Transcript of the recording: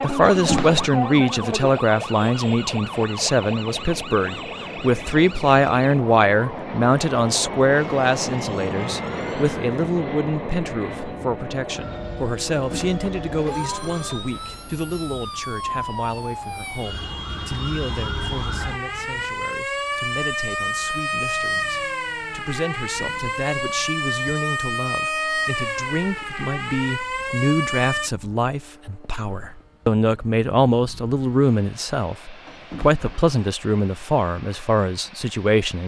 The farthest western reach of the telegraph lines in 1847 was Pittsburgh, with 3-ply iron wire mounted on square glass insulators with a little wooden pent roof for protection. For herself, she intended to go at least once a week to the little old church half a mile away from her home, to kneel there before the sunlit sanctuary, to meditate on sweet mysteries, to present herself to that which she was yearning to love, and to drink, it might be, new draughts of life and power. The nook made almost a little room in itself, quite the pleasantest room in the farm as far as situation